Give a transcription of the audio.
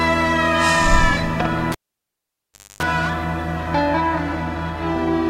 (no speech)